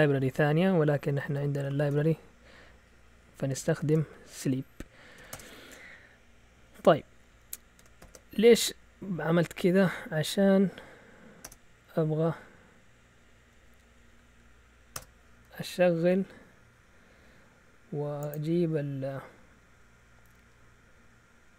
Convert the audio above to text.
لايبراري ثانية، ولكن احنا عندنا اللايبراري فنستخدم سليب. طيب ليش عملت كذا؟ عشان ابغى اشغل واجيب